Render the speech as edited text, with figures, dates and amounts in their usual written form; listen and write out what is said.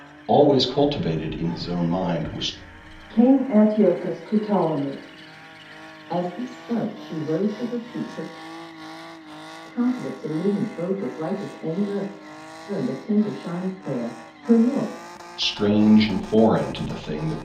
always cultivated in his own mind, was King Antiochus to Ptolemy. As he spoke, he rose to her feet, countenance illumined both with righteous anger and the tint of shining prayer. Her look, strange and foreign to the thing that